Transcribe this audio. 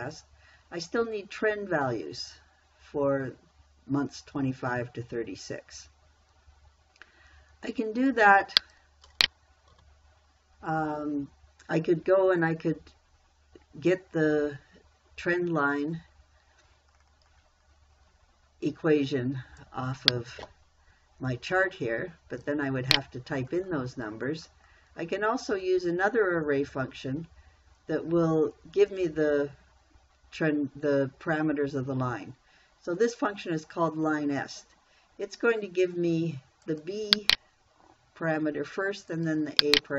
I still need trend values for months 25 to 36. I can do that. I could go and I could get the trend line equation off of my chart here, but then I would have to type in those numbers. I can also use another array function that will give me the parameters of the line. So this function is called lineEst. It's going to give me the B parameter first and then the A parameter